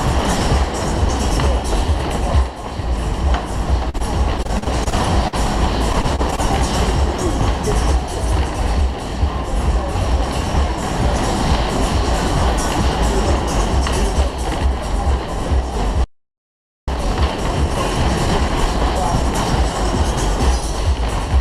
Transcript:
(no speech)